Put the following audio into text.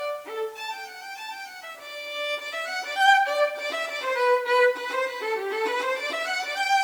(no speech)